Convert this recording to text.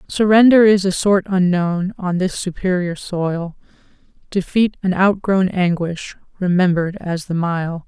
Surrender is a sort unknown on this superior soil, defeat an outgrown anguish, remembered as the mile.